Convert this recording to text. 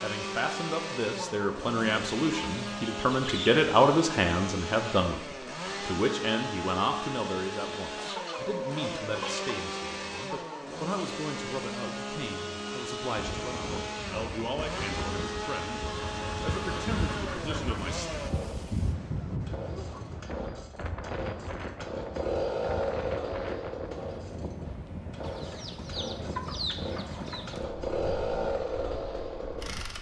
Having fastened up this, their plenary absolution, he determined to get it out of his hands and have done with it, to which end he went off to Melbury's at once. I didn't mean to let it stay this way, but when I was going to rub it out, it came. I was obliged to run out. I'll do all I can for his friend, as a pretender to the position of my son.